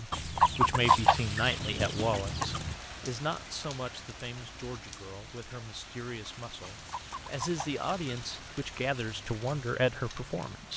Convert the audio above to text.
which may be seen nightly at Wallen's, is not so much the famous Georgia girl with her mysterious muscle, as is the audience which gathers to wonder at her performance.